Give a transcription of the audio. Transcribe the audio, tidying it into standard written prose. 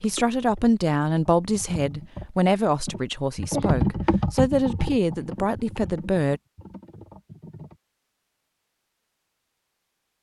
He strutted up and down and bobbed his head whenever Osterbridge Horsey spoke, so that it appeared that the brightly feathered bird